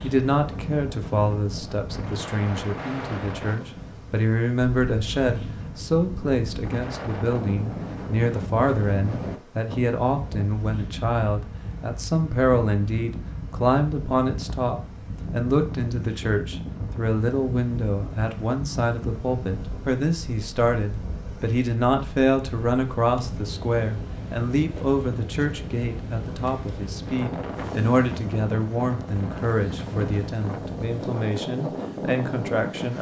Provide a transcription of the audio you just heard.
He did not care to follow the steps of the stranger into the church, but he remembered a shed so placed against the building, near the farther end, that he had often, when a child, at some peril indeed, climbed upon its top, and looked into the church through a little window at one side of the pulpit. For this he started, but he did not fail to run across the square, and leap over the church gate at the top of his speed, in order to gather warmth and courage for the attempt. The inflammation and contraction